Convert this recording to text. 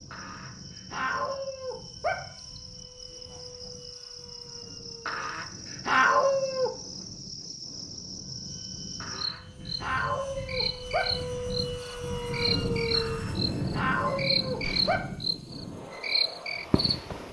(no speech)